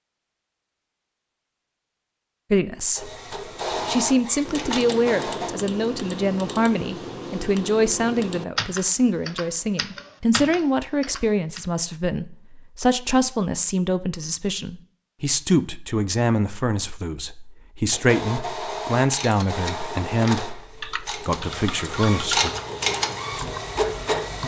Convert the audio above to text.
Prettiness. She seemed simply to be aware of it as a note in the general harmony, and to enjoy sounding the note as a singer enjoys singing. Considering what her experiences must have been, such trustfulness seemed open to suspicion. He stooped to examine the furnace flues. He straightened, glanced down at her, and hemmed, "Got to fix your furnace."